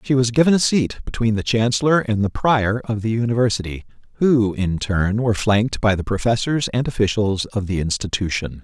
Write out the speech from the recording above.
She was given a seat between the chancellor and the prior of the university, who, in turn, were flanked by the professors and officials of the institution.